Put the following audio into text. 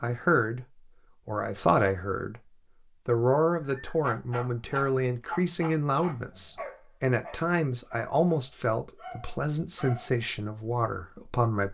I heard, or I thought I heard, the roar of the torrent momentarily increasing in loudness, and at times I almost felt the pleasant sensation of water upon my